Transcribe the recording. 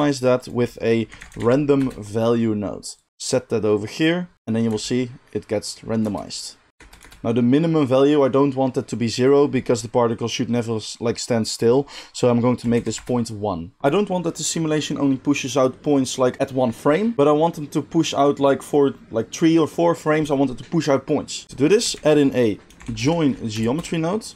that with a random value node. Set that over here, and then you will see it gets randomized. Now the minimum value, I don't want that to be 0 because the particle should never like stand still. So I'm going to make this 0.1. I don't want that the simulation only pushes out points like at 1 frame, but I want them to push out like for like 3 or 4 frames. I want it to push out points. To do this, add in a join geometry node.